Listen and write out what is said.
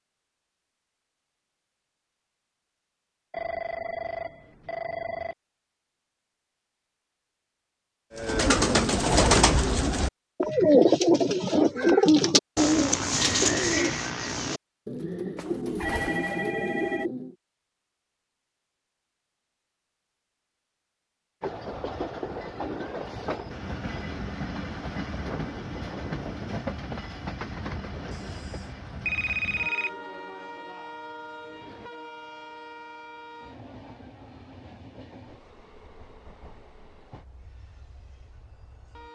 (no speech)